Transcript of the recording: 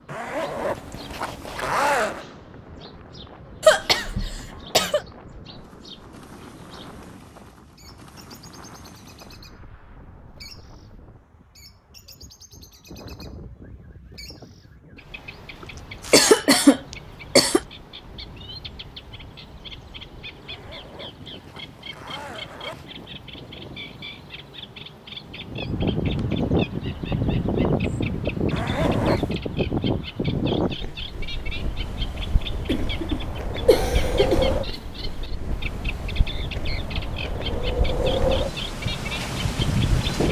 (no speech)